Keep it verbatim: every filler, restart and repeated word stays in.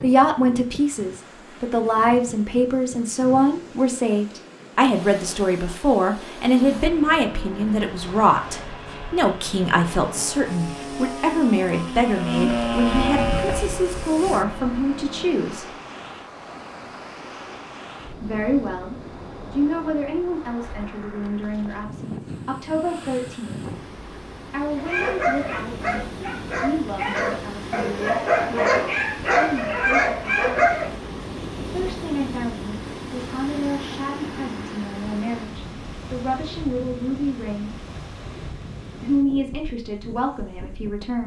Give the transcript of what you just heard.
The yacht went to pieces, but the lives and papers and so on were saved. I had read the story before, and it had been my opinion that it was rot. No king, I felt certain, would ever marry a beggar maid when he had princesses galore from whom to choose. Very well. Do you know whether anyone else entered the room during your absence? October thirteenth. Our windows look out. We love her, The first thing I found here was Amadeo's shabby presents in my marriage, the rubbishing little ruby ring, whom he is interested to welcome him if he returns.